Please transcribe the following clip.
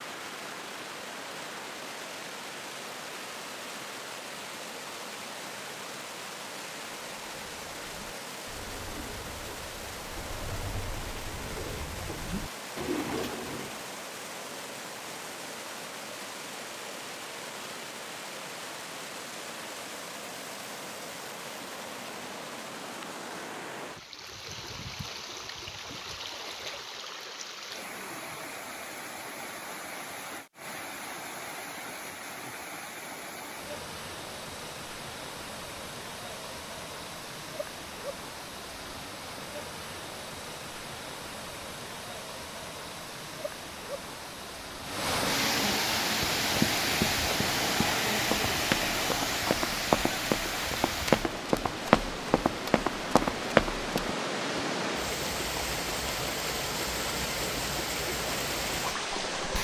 (no speech)